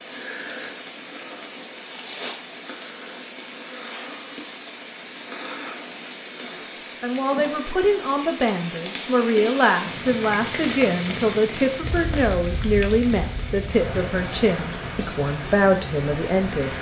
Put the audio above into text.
And while they were putting on the bandage, Maria laughed and laughed again till the tip of her nose nearly met the tip of her chin. The Acorn bowed to him as he entered,